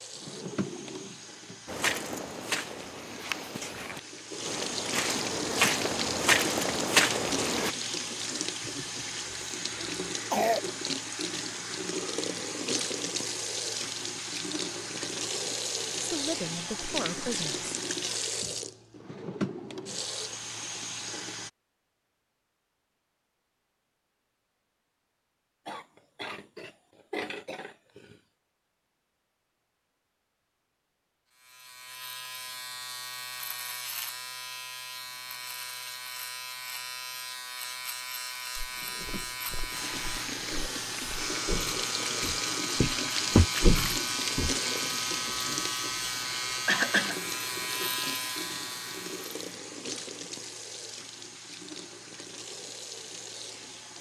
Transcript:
Of the poor prisoners.